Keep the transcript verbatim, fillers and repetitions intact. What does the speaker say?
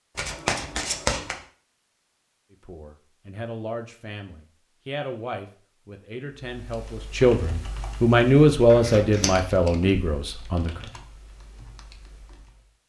Poor and had a large family. He had a wife with eight or ten helpless children, whom I knew as well as I did my fellow Negroes on the